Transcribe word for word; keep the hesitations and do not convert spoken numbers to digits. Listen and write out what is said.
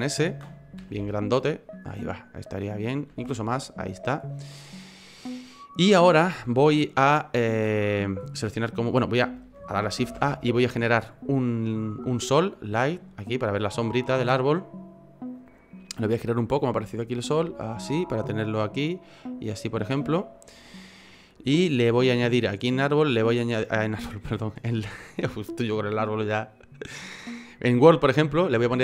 ese, bien grandote. Ahí va, estaría bien, incluso más, ahí está. Y ahora voy a eh, seleccionar como... Bueno, voy a, a dar la Shift A y voy a generar un, un sol, light, aquí para ver la sombrita del árbol. Lo voy a girar un poco, me ha aparecido aquí el sol, así, para tenerlo aquí y así, por ejemplo. Y le voy a añadir aquí en árbol, le voy a añadir... Ah, en árbol, perdón, en, estoy yo con el árbol ya. En World, por ejemplo, le voy a poner